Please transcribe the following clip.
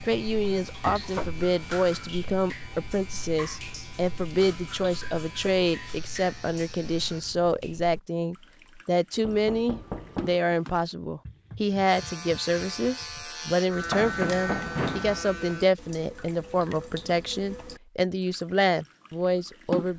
Trade unions often forbid boys to become apprentices and forbid the choice of a trade except under conditions so exacting that to many they are impossible. He had to give services, but in return for them, he got something definite in the form of protection and the use of land. Boys over